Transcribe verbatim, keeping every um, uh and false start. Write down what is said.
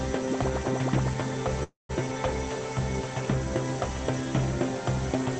(no speech)